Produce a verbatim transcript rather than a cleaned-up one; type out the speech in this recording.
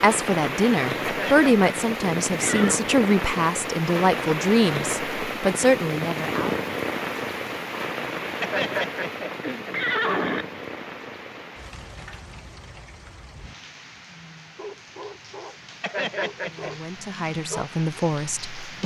As for that dinner, Birdie might sometimes have seen such a repast in delightful dreams, but certainly never out. She went to hide herself in the forest.